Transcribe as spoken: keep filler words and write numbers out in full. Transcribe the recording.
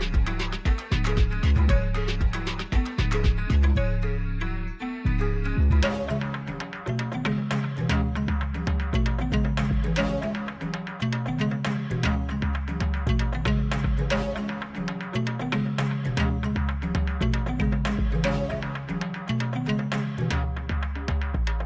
(no speech)